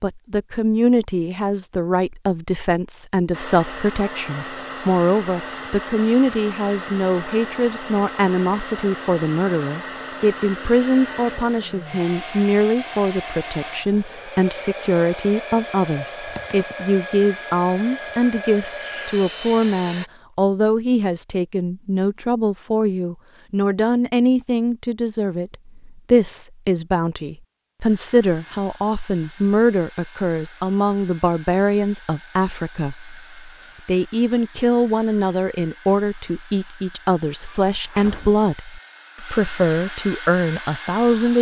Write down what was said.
but the community has the right of defense and of self-protection. Moreover, the community has no hatred nor animosity for the murderer. It imprisons or punishes him merely for the protection and security of others. If you give alms and gifts to a poor man, although he has taken no trouble for you, nor done anything to deserve it, this is bounty. Consider how often murder occurs among the barbarians of Africa. They even kill one another in order to eat each other's flesh and blood. Prefer to earn 1,000